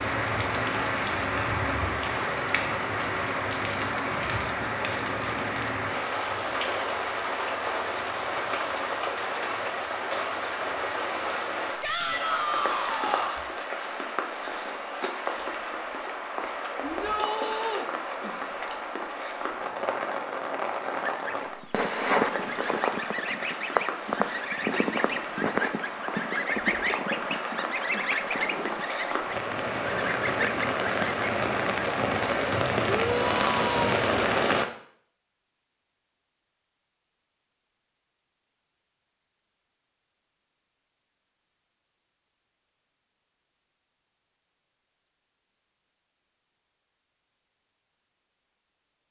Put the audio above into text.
(no speech)